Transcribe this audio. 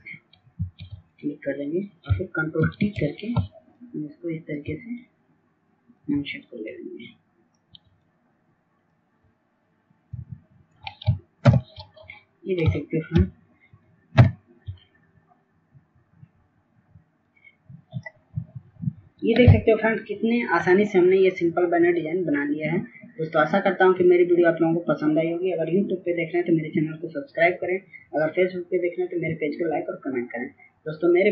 Click कर लेंगे और फिर कंट्रोल टी करके इसको इस तरीके से मेंशन कर लेंगे। ये देख सकते हो फ्रेंड, कितने आसानी से हमने ये सिंपल बैनर डिजाइन बना लिया है। दोस्तों आशा करता हूँ कि मेरी वीडियो आप लोगों को पसंद आई होगी। अगर यूट्यूब पे देख रहे हैं तो मेरे चैनल को सब्सक्राइब करें, अगर फेसबुक पे देख रहे हैं तो मेरे पेज को लाइक और कमेंट करें। दोस्तों मेरे